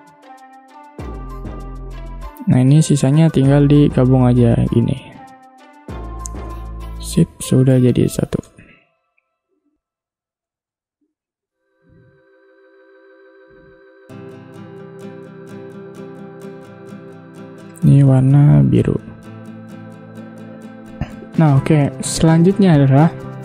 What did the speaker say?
Nah, ini sisanya tinggal digabung aja gini. Sip, sudah jadi satu. Ini warna biru. Nah, oke, selanjutnya adalah